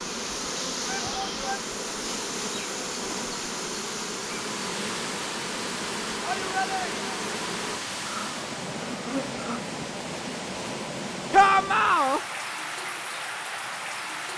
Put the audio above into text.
Come on!